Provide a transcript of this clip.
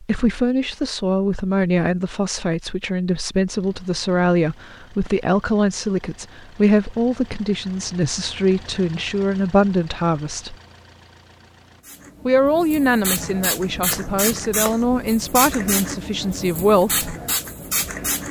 If we furnish the soil with ammonia and the phosphates which are indispensable to the Soralia with the alkaline silicates, we have all the conditions necessary to ensure an abundant harvest. We are all unanimous in that wish, I suppose, said Eleanor, in spite of the insufficiency of wealth.